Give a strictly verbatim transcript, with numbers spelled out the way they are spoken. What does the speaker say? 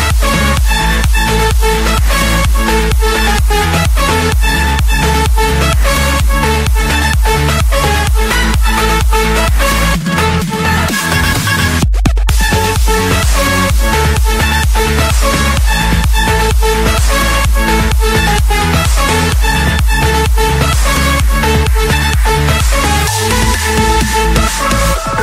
(no speech)